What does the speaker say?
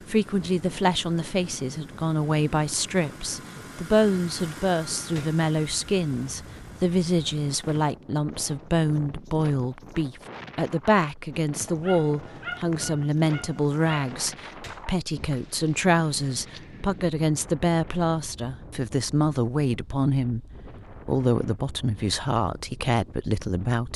Frequently the flesh on the faces had gone away by strips. The bones had burst through the mellow skins. The visages were like lumps of boned, boiled beef. At the back, against the wall, hung some lamentable rags, petticoats and trousers, puckered against the bare plaster. If this mother weighed upon him, although at the bottom of his heart he cared but little about